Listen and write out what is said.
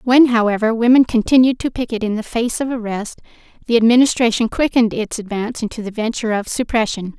When, however, women continued to picket in the face of arrest, the administration quickened its advance into the venture of suppression.